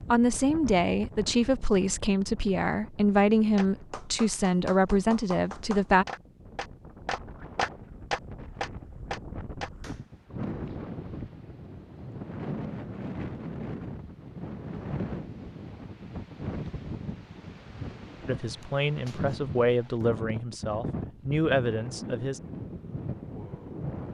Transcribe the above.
On the same day, the chief of police came to Pierre, inviting him to send a representative to the of his plain, impressive way of delivering himself, new evidence of his